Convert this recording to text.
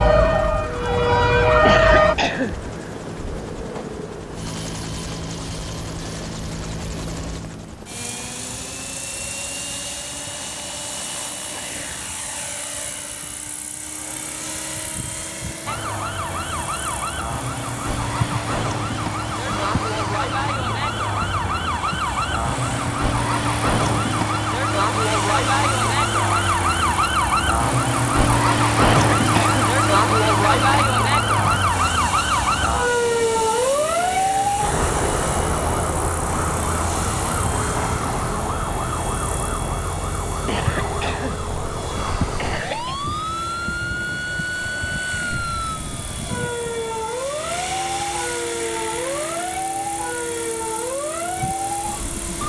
(no speech)